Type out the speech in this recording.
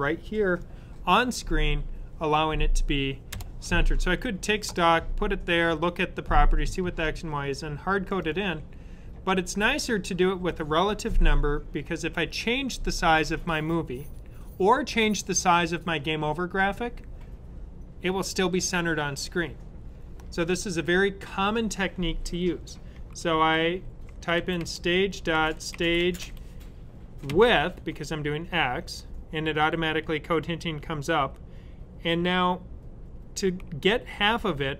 right here on screen, allowing it to be centered. So I could take stock, put it there, look at the property, see what the X and Y is, and hard code it in. But it's nicer to do it with a relative number, because if I change the size of my movie or change the size of my game over graphic, it will still be centered on screen. So this is a very common technique to use. So I type in stage.stage width, because I'm doing X, and it automatically code hinting comes up. And now to get half of it,